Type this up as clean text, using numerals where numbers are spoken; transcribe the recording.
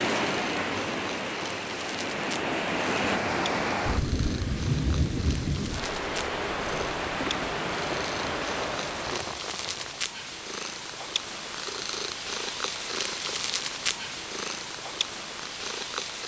(no speech)